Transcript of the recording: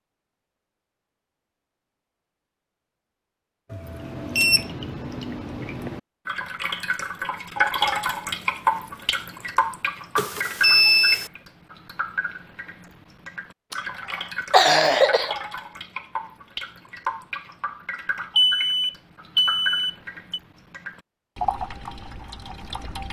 (no speech)